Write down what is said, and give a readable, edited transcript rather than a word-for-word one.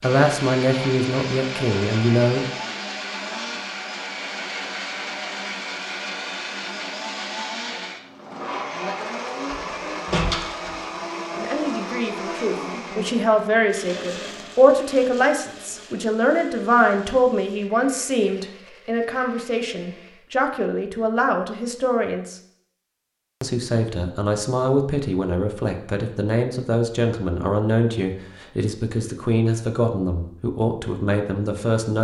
Alas, my nephew is not yet king, and you know... Any degree from truth, which he held very sacred, or to take a license, which a learned divine told me he once seemed, in a conversation, jocularly to allow to historians. Who saved her, and I smile with pity when I reflect that if the names of those gentlemen are unknown to you, it is because the Queen has forgotten them, who ought to have made them the first known.